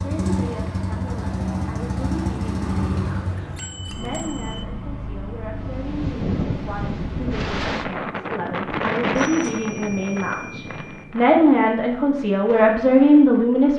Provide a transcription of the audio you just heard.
Ned Land and Conseil were observing the luminous